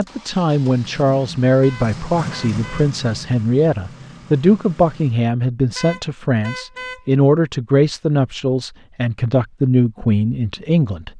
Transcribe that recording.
At the time when Charles married by proxy the Princess Henrietta, the Duke of Buckingham had been sent to France in order to grace the nuptials and conduct the new queen into England.